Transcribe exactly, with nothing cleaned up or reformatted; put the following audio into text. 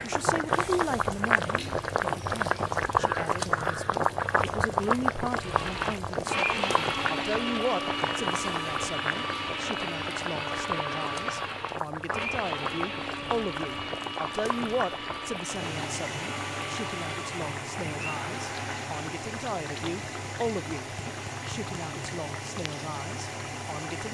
You shall say whatever you like in the morning, if you can," she added in a whisper. It was a gloomy party that went home to the second. "I'll tell you what," said the Senator suddenly, shooting out its long, snail's eyes. "I'm getting tired of you, all of you. I'll tell you what," said the Senator suddenly, shooting out its long, snail's eyes. "I'm getting tired of you, all of you." Shooting out its long, snail's eyes. "I'm getting